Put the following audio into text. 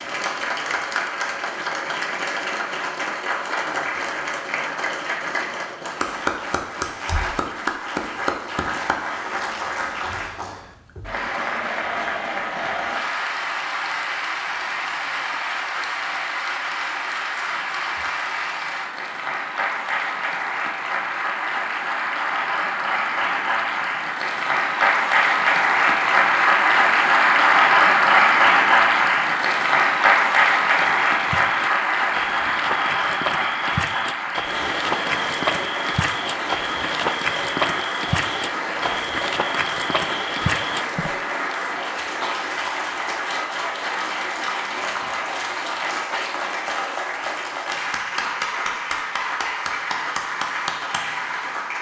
(no speech)